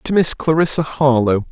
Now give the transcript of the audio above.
to Miss Clarissa Harlow.